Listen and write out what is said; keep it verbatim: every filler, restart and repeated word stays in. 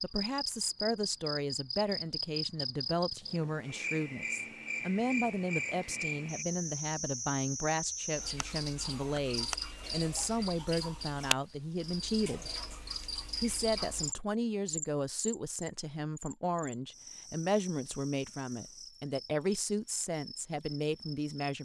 but perhaps the further story is a better indication of developed humor and shrewdness. A man by the name of Epstein had been in the habit of buying brass chips and trimmings from Belize, and in some way Bergman found out that he had been cheated. He said that some twenty years ago a suit was sent to him from Orange, and measurements were made from it, and that every suit since had been made from these measurements.